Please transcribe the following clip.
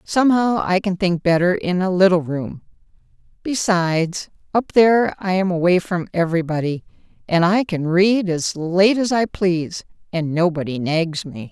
Somehow I can think better in a little room. Besides, up there I am away from everybody, and I can read as late as I please, and nobody nags me.